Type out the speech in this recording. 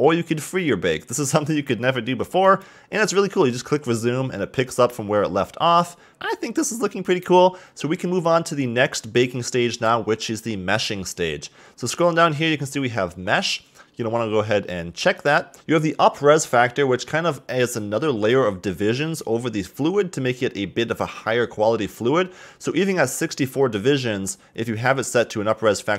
or you could free your bake. This is something you could never do before, and it's really cool. You just click resume and it picks up from where it left off. I think this is looking pretty cool. So we can move on to the next baking stage now, which is the meshing stage. So scrolling down here, you can see we have mesh. You're going to want to go ahead and check that. You have the up-res factor, which kind of adds another layer of divisions over the fluid to make it a bit of a higher quality fluid. So even at 64 divisions, if you have it set to an up-res factor